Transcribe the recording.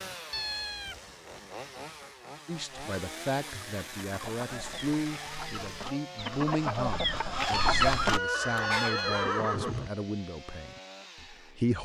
By the fact that the apparatus flew with a deep booming hum, exactly the sound made by a wasp at a window pane. He